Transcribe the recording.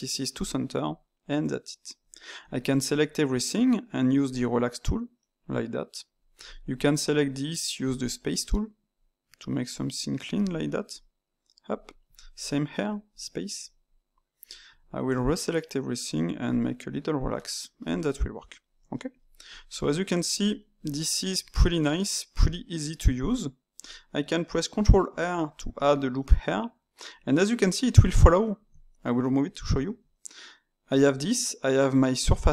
this is to center, and that's it. I can select everything and use the relax tool, like that. You can select this, use the space tool to make something clean like that. Up. Same here, space. I will reselect everything and make a little relax, and that will work. Okay. So as you can see, this is pretty nice, pretty easy to use. I can press Ctrl R to add a loop here, and as you can see, it will follow. I will remove it to show you. I have this, I have my surface